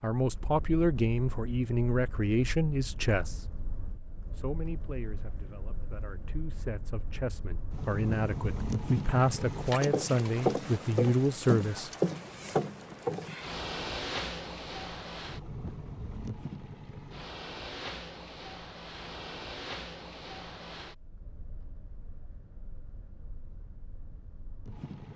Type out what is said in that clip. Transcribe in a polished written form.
Our most popular game for evening recreation is chess. So many players have developed that our 2 sets of chessmen are inadequate. We passed a quiet Sunday with the usual service.